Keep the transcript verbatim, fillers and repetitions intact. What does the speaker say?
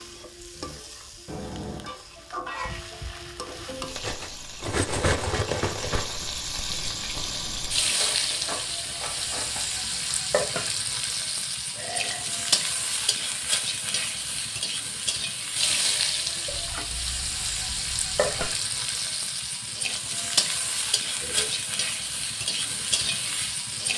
(no speech)